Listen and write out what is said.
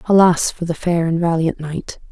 Alas for the fair and valiant knight!